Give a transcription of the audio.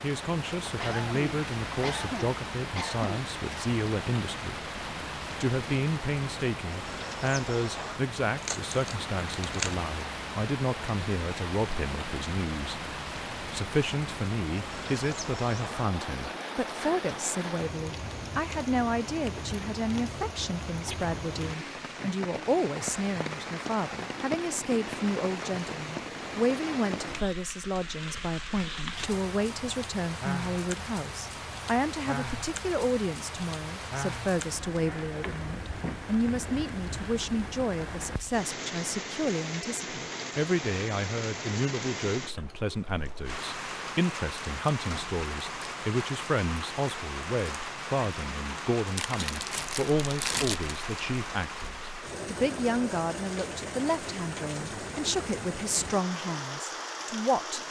He is conscious of having laboured in the course of geography and science with zeal and industry, to have been painstaking, and as exact as circumstances would allow. I did not come here to rob him of his news. Sufficient for me is it that I have found him. But Fergus, said Waverley, I had no idea that you had any affection for Miss Bradwardine, and you were always sneering at her father. Having escaped from the old gentleman, Waverley went to Fergus's lodgings by appointment to await his return from Hollywood House. I am to have a particular audience tomorrow, said Fergus to Waverley overnight, and you must meet me to wish me joy of the success which I securely anticipate. Every day I heard innumerable jokes and pleasant anecdotes, interesting hunting stories, in which his friends Oswald, Webb, Bargain and Gordon Cumming were almost always the chief actors. The big young gardener looked at the left-hand rail and shook it with his strong hands. What